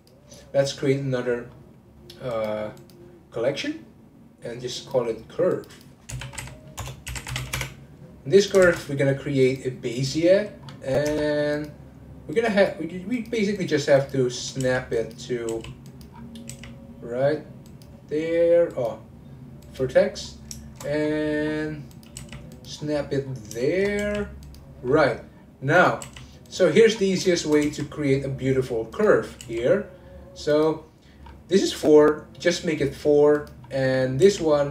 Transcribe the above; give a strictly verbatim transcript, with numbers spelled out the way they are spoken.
Let's create another uh, collection and just call it curve. In this curve, we're gonna create a Bezier, and we're gonna have we, we basically just have to snap it to right there. Oh, vertex, and snap it there. Right now, so here's the easiest way to create a beautiful curve here. So this is four. Just make it four, and this one